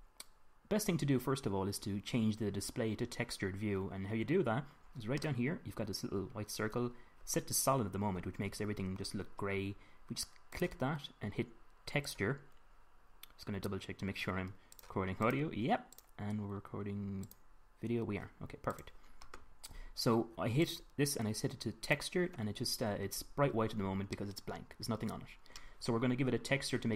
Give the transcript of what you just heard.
Best thing to do first of all is to change the display to textured view, and how you do that is right down here. You've got this little white circle set to solid at the moment, which makes everything just look grey. We just click that and hit texture. Just going to double check to make sure I'm recording audio. Yep, and we're recording video. We are. Okay, perfect. So I hit this and I set it to texture, and it just it's bright white at the moment because it's blank. There's nothing on it. So we're going to give it a texture to make